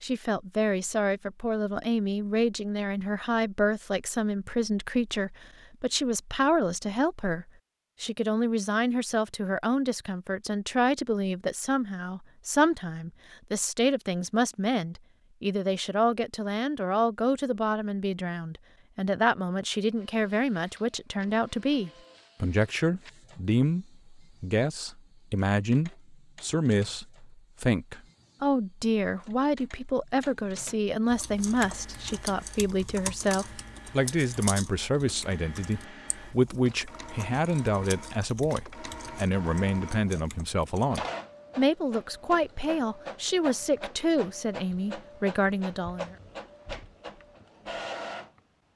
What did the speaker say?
She felt very sorry for poor little Amy, raging there in her high berth like some imprisoned creature, but she was powerless to help her. She could only resign herself to her own discomforts and try to believe that somehow, sometime, this state of things must mend. Either they should all get to land or all go to the bottom and be drowned, and at that moment she didn't care very much which it turned out to be. Conjecture, deem, guess, imagine, surmise, think. Oh dear, why do people ever go to sea unless they must, she thought feebly to herself. Like this, the mind preserved its identity, with which he had undoubted as a boy, and it remained dependent on himself alone. Mabel looks quite pale. She was sick too, said Amy, regarding the doll in her.